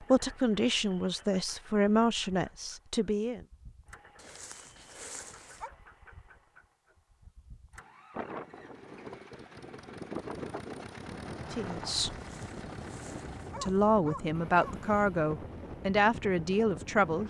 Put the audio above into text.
What a condition was this for a marchioness to be in? Tears. To law with him about the cargo, and after a deal of trouble